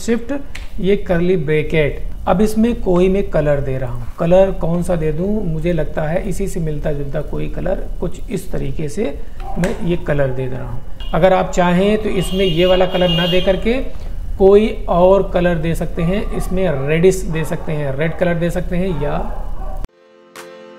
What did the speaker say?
Shift ये करली bracket. अब इसमें कोई मैं कलर दे रहा हूँ, कलर कौन सा दे दूँ, मुझे लगता है इसी से मिलता जुलता कोई कलर, कुछ इस तरीके से मैं ये कलर दे रहा हूँ। अगर आप चाहें तो इसमें ये वाला कलर ना दे करके कोई और कलर दे सकते हैं, इसमें रेडिश दे सकते हैं, रेड कलर दे सकते हैं या